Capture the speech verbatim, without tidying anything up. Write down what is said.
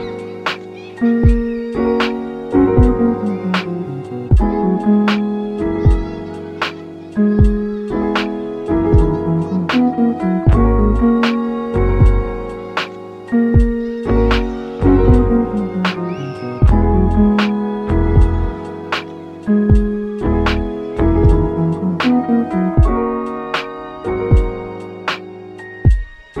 (no speech)